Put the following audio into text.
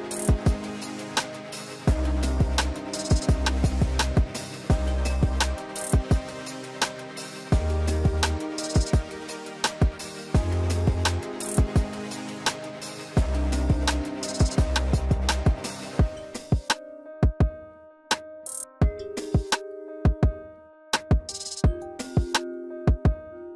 (no speech)